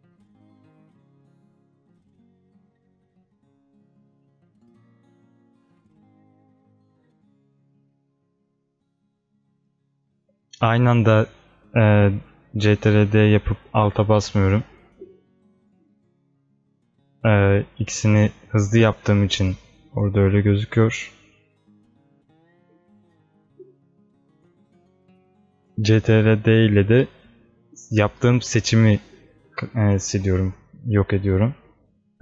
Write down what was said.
Aynı anda CTRL-D yapıp Alt'a basmıyorum. İkisini hızlı yaptığım için orada öyle gözüküyor. CTRL-D ile de yaptığım seçimi siliyorum, yok ediyorum.